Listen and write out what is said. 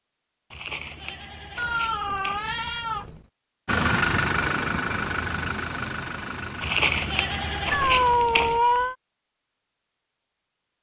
(no speech)